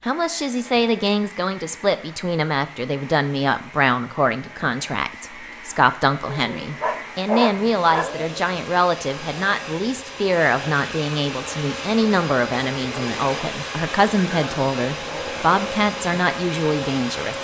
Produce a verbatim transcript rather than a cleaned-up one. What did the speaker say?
How much does he say the gang's going to split between them after they've done me up brown according to contract? Scoffed Uncle Henry. And Nan realized that her giant relative had not the least fear of not being able to meet any number of enemies in the open. Her cousins had told her, bobcats are not usually dangerous.